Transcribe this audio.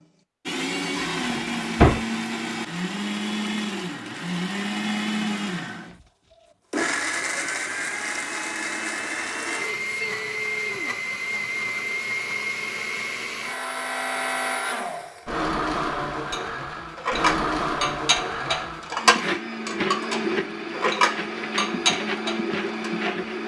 (no speech)